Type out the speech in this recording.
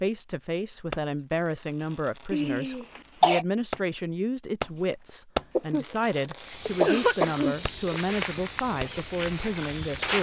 Face to face with an embarrassing number of prisoners, the administration used its wits and decided to reduce the number to a manageable size before imprisoning this group.